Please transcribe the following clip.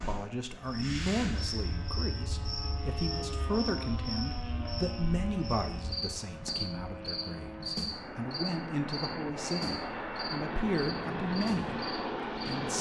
biologists are enormously increased if he must further contend that many bodies of the saints came out of their graves and went into the holy city and appeared unto many, and